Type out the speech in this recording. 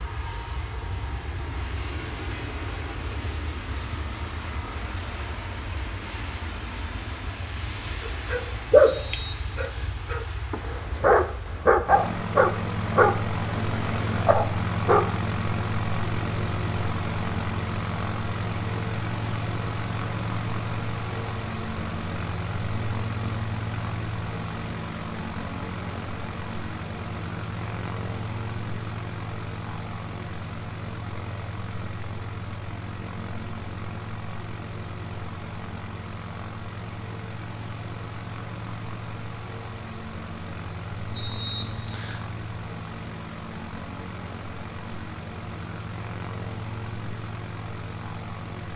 (no speech)